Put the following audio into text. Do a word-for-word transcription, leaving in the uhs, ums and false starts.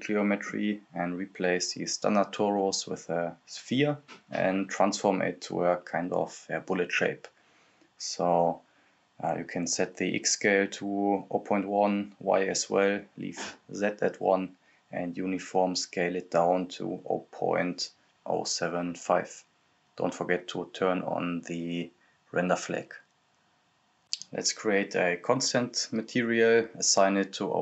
geometry and replace the standard torus with a sphere and transform it to a kind of a bullet shape. So uh, you can set the x scale to zero point one, y as well, leave z at one, and uniform scale it down to zero point zero seven five. Don't forget to turn on the render flag. Let's create a constant material, assign it to